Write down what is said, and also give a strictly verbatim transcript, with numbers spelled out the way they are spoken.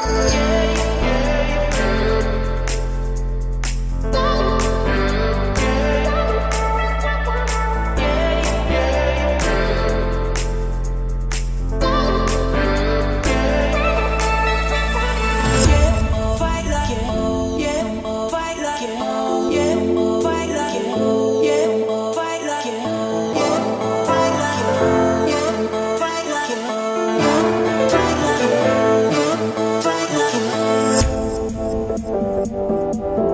(no speech)